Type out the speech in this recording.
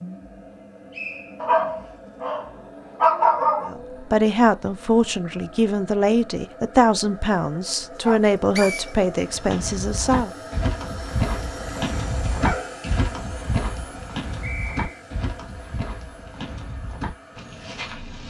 But he had unfortunately given the lady £1,000 to enable her to pay the expenses herself.